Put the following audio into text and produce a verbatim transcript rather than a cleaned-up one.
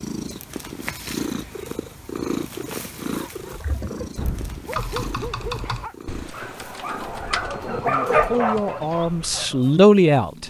Pull your arms slowly out.